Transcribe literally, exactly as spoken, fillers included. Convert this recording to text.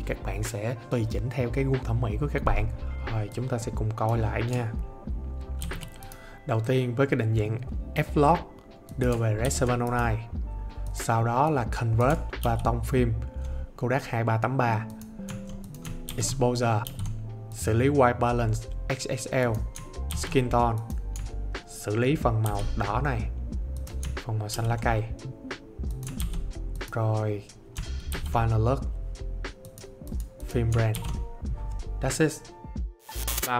các bạn sẽ tùy chỉnh theo cái gu thẩm mỹ của các bạn. Rồi chúng ta sẽ cùng coi lại nha. Đầu tiên với cái định dạng F-Log đưa về RED bảy không chín, sau đó là Convert và tông phim Kodak hai ba tám ba, Exposure, xử lý White Balance X X L, Skin Tone, xử lý phần màu đỏ này, phần màu xanh lá cây, rồi Final Look, Film Brand. That's it. Và